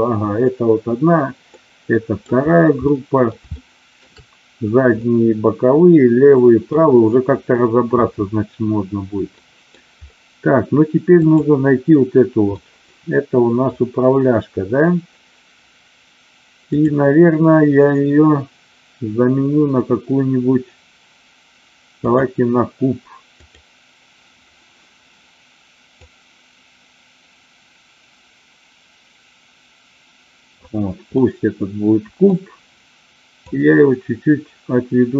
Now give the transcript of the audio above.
Ага, это вот одна, это вторая группа. Задние, боковые, левые, правые. Уже как-то разобраться, значит, можно будет. Так, ну теперь нужно найти вот эту вот. Это у нас управляшка, да? И, наверное, я ее заменю на какую-нибудь, давайте на куб. Вот, пусть этот будет куб. И я его чуть-чуть отведу